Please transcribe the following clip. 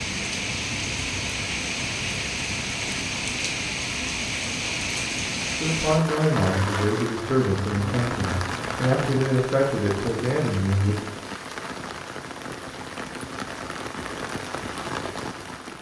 This ongoing life is very good service and attention. And after the effect of it to abandon music,